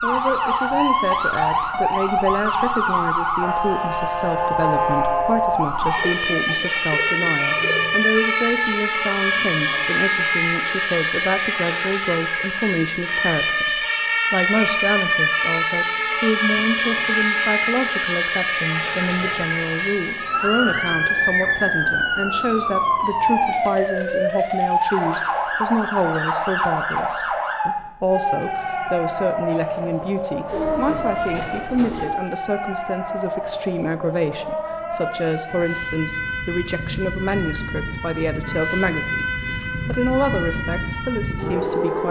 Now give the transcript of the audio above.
However, it is only fair to add that Lady Belaz recognises the importance of self-development quite as much as the importance of self-denial, and there is a great deal of sound sense in everything that she says about the gradual growth and formation of character. Like most dramatists also, he is more interested in the psychological exceptions than in the general rule. Her own account is somewhat pleasanter, and shows that the troop of bisons in hobnail shoes was not always so barbarous. Also, though certainly lacking in beauty, might, I think, be permitted under circumstances of extreme aggravation, such as, for instance, the rejection of a manuscript by the editor of a magazine. But in all other respects, the list seems to be quite